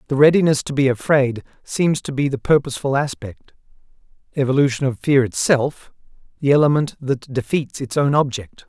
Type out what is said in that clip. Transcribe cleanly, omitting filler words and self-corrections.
The readiness to be afraid seems to be the purposeful aspect. Evolution of fear itself, the element that defeats its own object.